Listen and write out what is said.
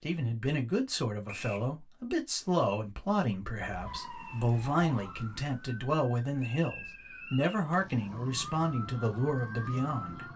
Stephen had been a good sort of a fellow, a bit slow and plodding perhaps, bovinely content to dwell within the hills, never hearkening or responding to the lure of the beyond.